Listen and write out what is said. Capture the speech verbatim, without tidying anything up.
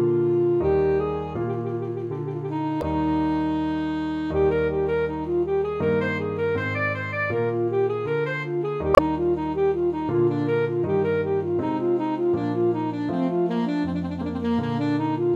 (no speech)